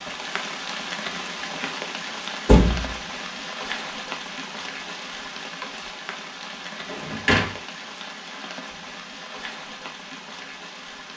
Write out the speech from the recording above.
(no speech)